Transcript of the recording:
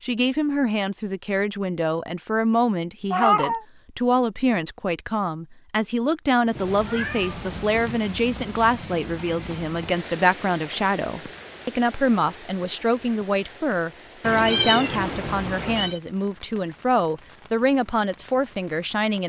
She gave him her hand through the carriage window, and for a moment he held it, to all appearance quite calm. As he looked down at the lovely face, the flare of an adjacent glass light revealed to him against a background of shadow. Taken up her muff and was stroking the white fur, her eyes downcast upon her hand as it moved to and fro, the ring upon its forefinger shining in